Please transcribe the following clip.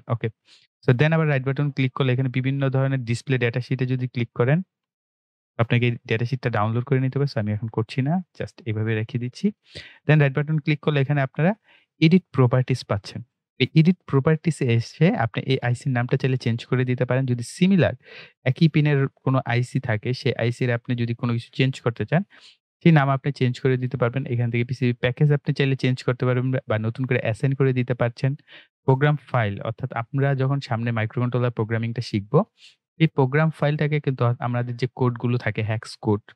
ওকে। So then আবার right button click করলে এখানে বিভিন্ন ধরনের ডিসপ্লে ডেটা শিটে যদি ক্লিক করেন, আপনাকে এই ডেটা শিটটা ডাউনলোড করে নিতে হবে। সো আমি এখন করছি না, জাস্ট এইভাবে রেখে দিচ্ছি। দেন রাইট বাটন ক্লিক করলে এখানে আপনারা এডিট প্রপার্টিস পাচ্ছেন। এই এডিট প্রপার্টিসে এসে আপনি এই আইসির নামটা চাইলে চেঞ্জ করে দিতে পারেন। যদি সিমিলার একই পিনের কোনো আইসি থাকে, সেই আইসির আপনি যদি কোনো কিছু চেঞ্জ করতে চান, সেই নাম আপনি চেঞ্জ করে দিতে পারবেন। এখান থেকে পিসিবি প্যাকেজ আপনি চাইলে চেঞ্জ করতে পারবেন বা নতুন করে অ্যাসাইন করে দিতে পারছেন। প্রোগ্রাম ফাইল, অর্থাৎ আমরা যখন সামনে মাইক্রোকন্ট্রোলার প্রোগ্রামিংটা শিখব, এই প্রোগ্রাম ফাইলটাকে কিন্তু আমাদের যে কোডগুলো থাকে হ্যাক্স কোড,